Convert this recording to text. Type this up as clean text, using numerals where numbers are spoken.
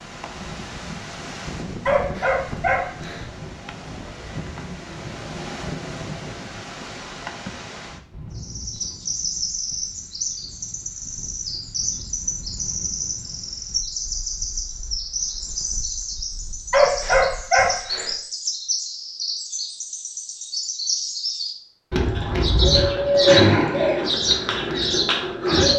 (no speech)